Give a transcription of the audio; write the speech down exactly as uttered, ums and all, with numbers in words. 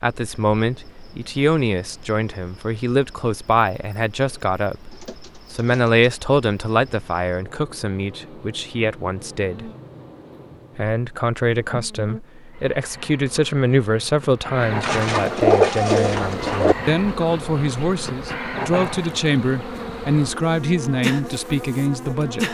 At this moment, Eteoneus joined him, for he lived close by and had just got up. So Menelaus told him to light the fire and cook some meat, which he at once did. And, contrary to custom, it executed such a maneuver several times during that day of January nineteenth. Then called for his horses, drove to the chamber, and inscribed his name to speak against the budget.